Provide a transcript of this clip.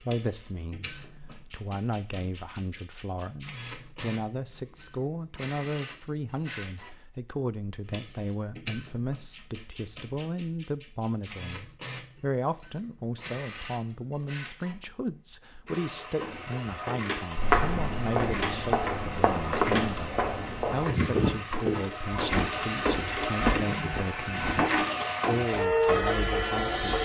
Well, this means to one I gave 100 florins, to another 60, to another 300, according to that they were infamous, detestable, and abominable. Very often also upon the women's French hoods would he stick in a hindpint somewhat made in the shape of a bronze gander. How was such a poor passionate creature to take that for a contempt, or to lay the helpless